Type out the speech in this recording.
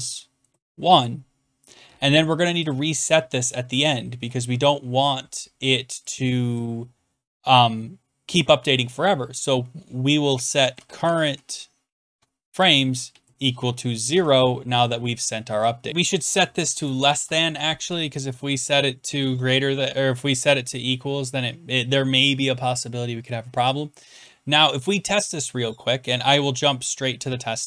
1. And then we're going to need to reset this at the end because we don't want it to keep updating forever. So we will set current frames equal to 0 now that we've sent our update. We should set this to less than actually, because if we set it to greater than, or if we set it to equals, then there may be a possibility we could have a problem. Now, if we test this real quick, and I will jump straight to the test